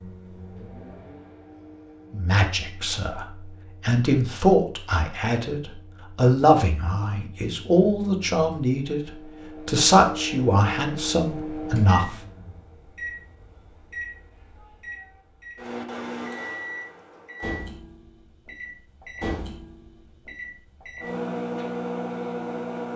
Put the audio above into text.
Magic, sir, and in thought I added, a loving eye is all the charm needed, to such you are handsome enough.